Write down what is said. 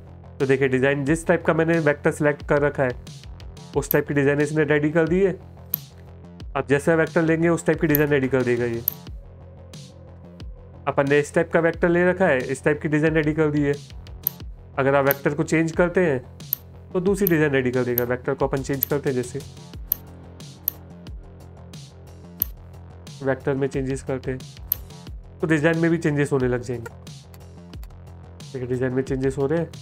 तो देखिए डिज़ाइन जिस टाइप का मैंने वेक्टर सिलेक्ट कर रखा है उस टाइप की डिज़ाइन इसने रेडी कर दी है। अब जैसा वेक्टर लेंगे उस टाइप की डिज़ाइन रेडी कर देगा ये। अपन ने इस टाइप का वेक्टर ले रखा है, इस टाइप की डिज़ाइन रेडी कर दी है। अगर आप वेक्टर को चेंज करते हैं तो दूसरी डिज़ाइन रेडी कर देगा। वेक्टर को अपन चेंज करते हैं, जैसे वेक्टर में चेंजेस करते हैं तो डिज़ाइन में भी चेंजेस होने लग जाएंगे। देखिए डिज़ाइन में चेंजेस हो रहे हैं।